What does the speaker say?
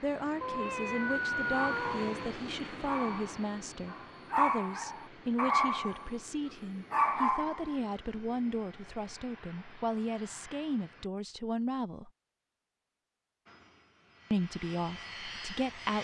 There are cases in which the dog feels that he should follow his master, others in which he should precede him. He thought that he had but one door to thrust open, while he had a skein of doors to unravel. To be off, to get out